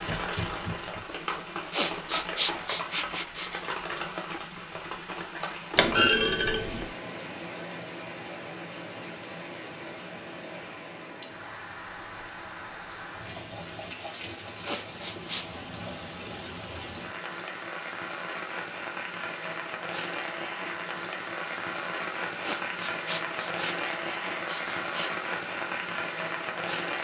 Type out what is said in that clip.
(no speech)